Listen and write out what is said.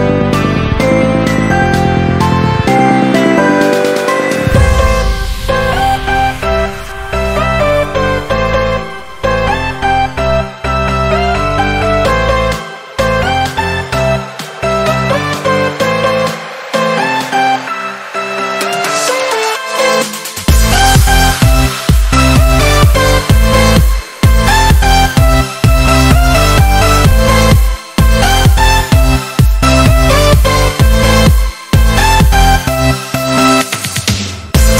(no speech)